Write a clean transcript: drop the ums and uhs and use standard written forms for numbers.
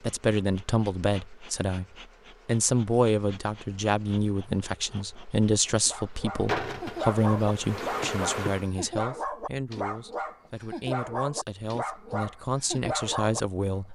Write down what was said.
"That's better than a tumbled bed," said I. "And some boy of a doctor jabbing you with infections, and distrustful people hovering about you, regarding his health, and rules that would aim at once at health and at constant exercise of will